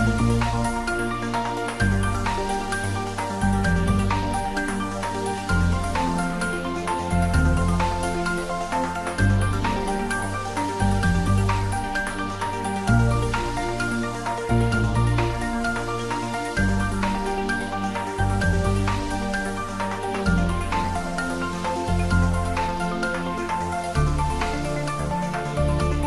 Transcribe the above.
(no speech)